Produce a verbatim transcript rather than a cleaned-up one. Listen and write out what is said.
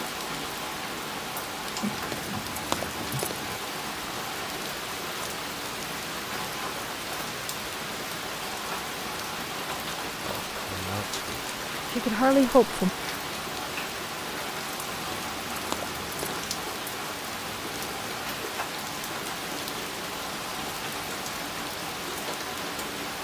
She could hardly hope for...